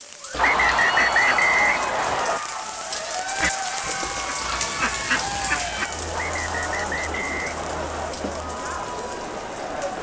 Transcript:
(no speech)